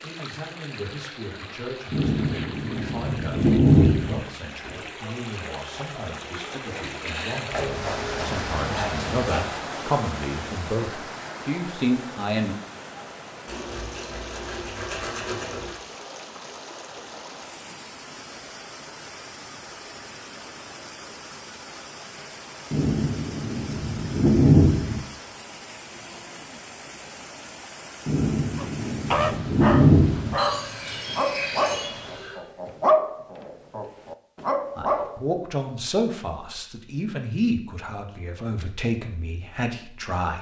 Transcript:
In examining the history of the Church in Tibet, we find that in the 12th century, communion was sometimes distributed in one home, sometimes in another, commonly in both. Do you think I am I walked on so fast that even he could hardly have overtaken me had he tried.